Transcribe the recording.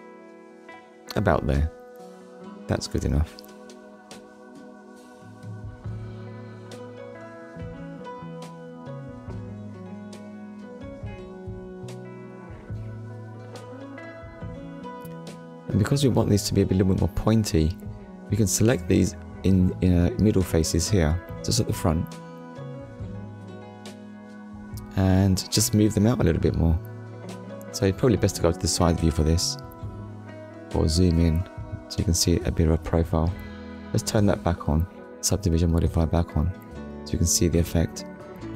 About there. That's good enough. And because we want these to be a little bit more pointy, we can select these in middle faces here, just at the front, and just move them out a little bit more. So it's probably best to go to the side view for this, or zoom in so you can see a bit of a profile. Let's turn that back on, subdivision modifier back on, so you can see the effect.